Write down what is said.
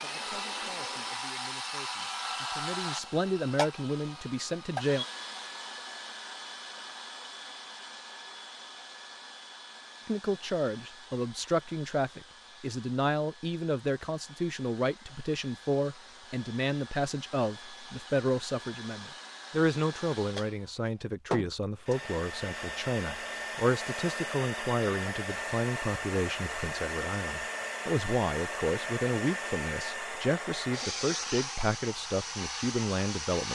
of the present policy of the administration in permitting splendid American women to be sent to jail. The technical charge of obstructing traffic is a denial even of their constitutional right to petition for and demand the passage of the federal suffrage amendment. There is no trouble in writing a scientific treatise on the folklore of central China, or a statistical inquiry into the declining population of Prince Edward Island. That was why, of course, within a week from this, Jeff received the first big packet of stuff from the Cuban Land Development